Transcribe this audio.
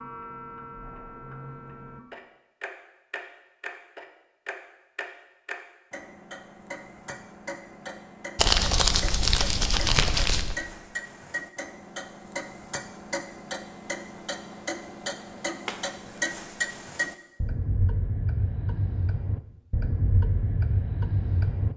(no speech)